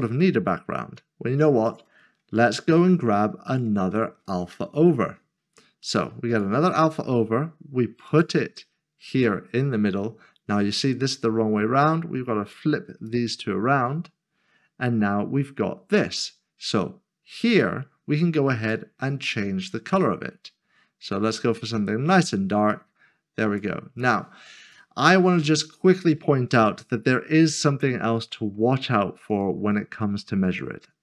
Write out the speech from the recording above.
of need a background. Well, you know what? Let's go and grab another alpha over. So we got another alpha over. We put it here in the middle. Now you see this is the wrong way around. We've got to flip these two around. And now we've got this. So here we can go ahead and change the color of it. So let's go for something nice and dark. There we go. Now, I want to just quickly point out that there is something else to watch out for when it comes to Measure It.